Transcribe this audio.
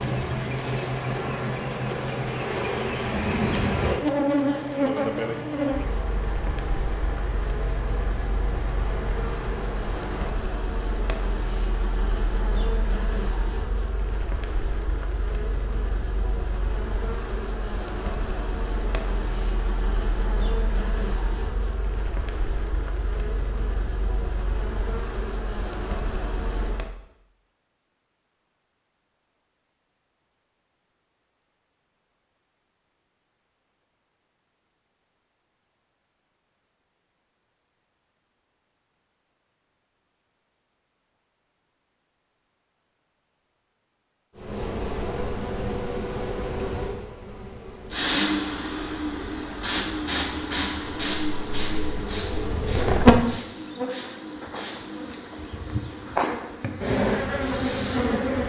Coming up, baby.